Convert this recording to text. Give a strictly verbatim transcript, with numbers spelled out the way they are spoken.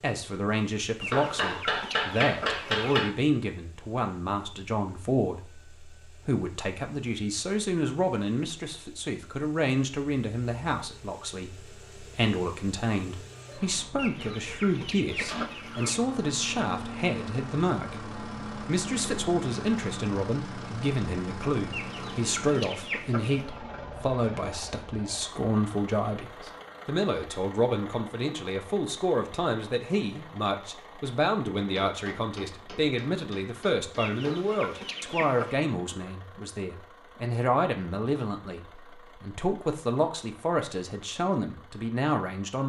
As for the Rangership of Locksley, that had already been given to one Master John Ford, who would take up the duties so soon as Robin and Mistress Fitzooth could arrange to render him the house at Locksley, and all it contained. He spoke of a shrewd guess, and saw that his shaft had hit the mark. Mistress Fitzwalter's interest in Robin had given him the clue. He strode off in heat, followed by Stuteley's scornful gibings. The miller told Robin confidentially a full score of times that he, March, was bound to win the archery contest, being admittedly the first bowman in the world. Squire of Gamel's man was there, and had eyed him malevolently, and talk with the Locksley foresters had shown them to be now ranged on